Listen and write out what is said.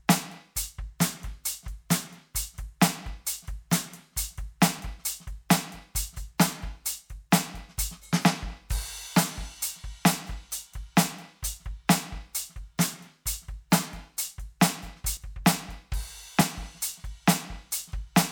(no speech)